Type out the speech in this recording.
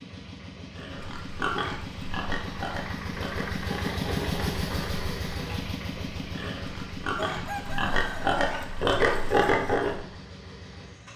(no speech)